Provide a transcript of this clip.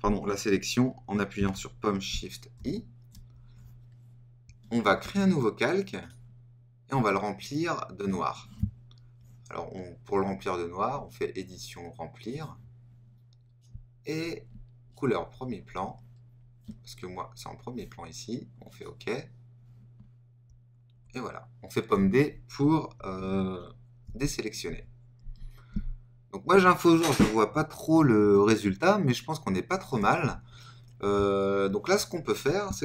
la sélection en appuyant sur Pomme Shift I. On va créer un nouveau calque et on va le remplir de noir. Alors pour le remplir de noir, on fait édition remplir et couleur premier plan, parce que moi c'est en premier plan ici, on fait OK. Et voilà, on fait pomme D pour désélectionner. Donc moi j'ai un faux jour, je ne vois pas trop le résultat, mais je pense qu'on n'est pas trop mal. Donc là ce qu'on peut faire, c'est